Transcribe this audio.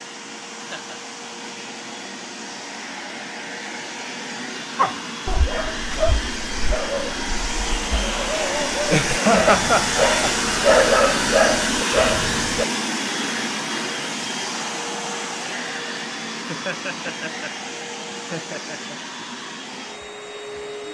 (no speech)